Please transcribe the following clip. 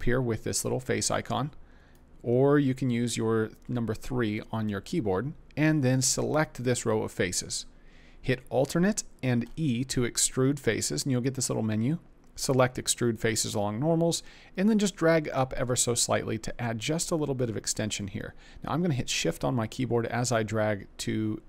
here with this little face icon, or you can use your number 3 on your keyboard and then select this row of faces. Hit Alternate and E to extrude faces and you'll get this little menu. Select extrude faces along normals and then just drag up ever so slightly to add just a little bit of extension here. Now I'm going to hit Shift on my keyboard as I drag to